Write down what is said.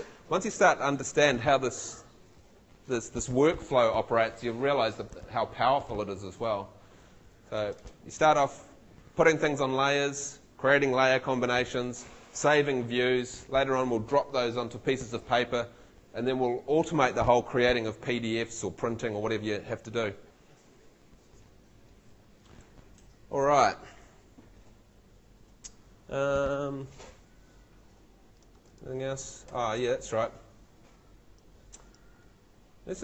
Once you start to understand how this workflow operates, you realise how powerful it is as well. So you start off putting things on layers, creating layer combinations, saving views. Later on we'll drop those onto pieces of paper, and then we'll automate the whole creating of PDFs or printing or whatever you have to do. All right. Anything else? Oh, yeah, that's right.